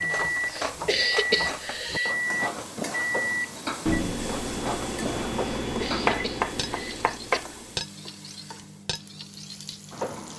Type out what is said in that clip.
(no speech)